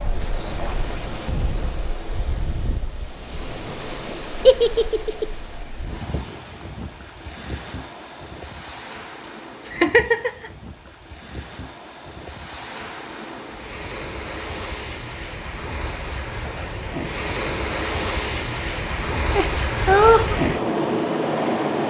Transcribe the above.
(no speech)